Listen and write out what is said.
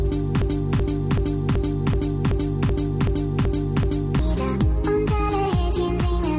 (no speech)